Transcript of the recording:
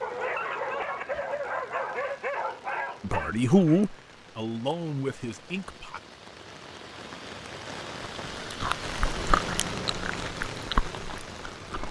Barty, who, alone with his ink pot,